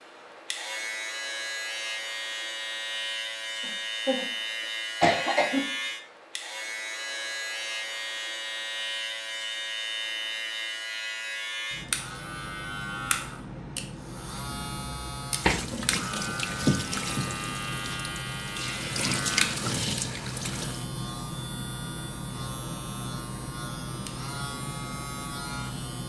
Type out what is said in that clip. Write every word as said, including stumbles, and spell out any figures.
(no speech)